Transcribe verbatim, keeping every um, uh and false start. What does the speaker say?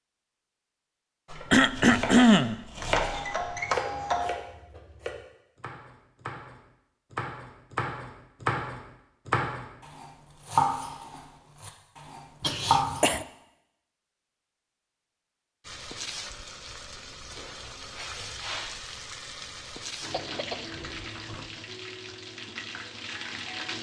(no speech)